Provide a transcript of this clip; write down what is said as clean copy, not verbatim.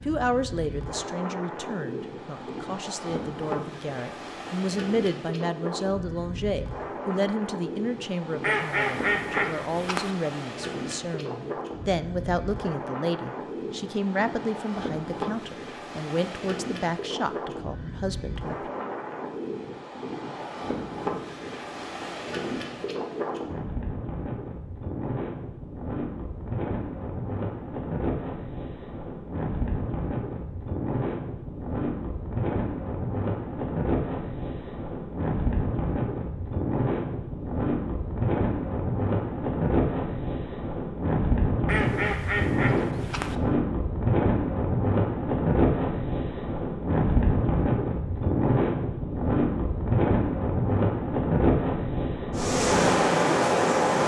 2 hours later, the stranger returned, knocked cautiously at the door of the garret, and was admitted by Mademoiselle de Langeais, who led him to the inner chamber of the Hammam, where all was in readiness for the ceremony. Then, without looking at the lady, she came rapidly from behind the counter, and went towards the back shop to call her husband to appear.